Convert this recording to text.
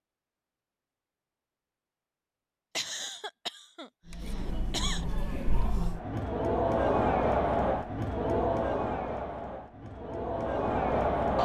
(no speech)